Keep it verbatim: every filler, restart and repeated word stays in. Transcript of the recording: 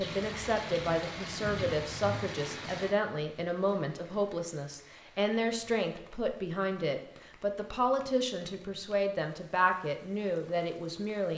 had been accepted by the conservative suffragists evidently in a moment of hopelessness, and their strength put behind it. But the politicians who persuaded them to back it knew that it was merely